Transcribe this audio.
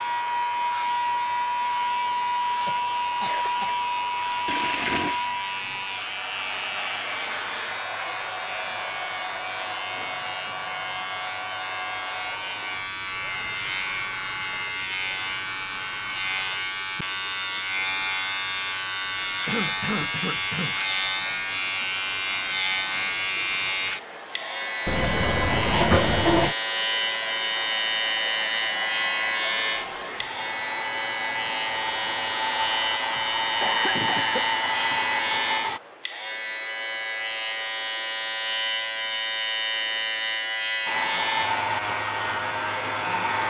(no speech)